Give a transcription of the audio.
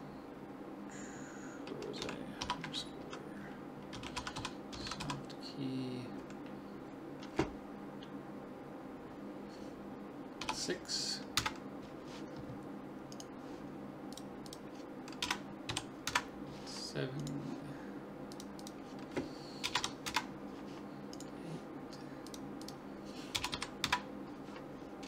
soft key 6.